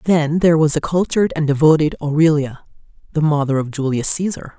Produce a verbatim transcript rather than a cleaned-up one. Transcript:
Then there was the cultured and devoted Aurelia, the mother of Julius Caesar.